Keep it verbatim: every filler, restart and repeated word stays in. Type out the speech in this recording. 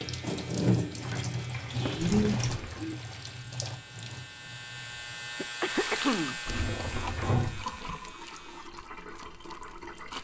(no speech)